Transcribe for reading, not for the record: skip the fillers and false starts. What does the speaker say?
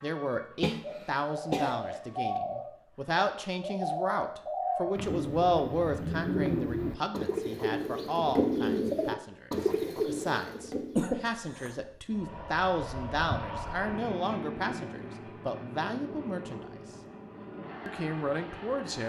there were $8,000 to gain, without changing his route, for which it was well worth conquering the repugnance he had for all kinds of passengers. Besides, passengers at $2,000 are no longer passengers, but valuable merchandise. Came running towards him